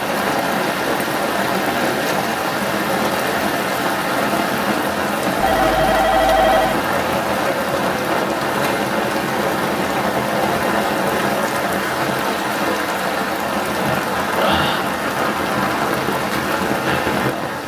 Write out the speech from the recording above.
(no speech)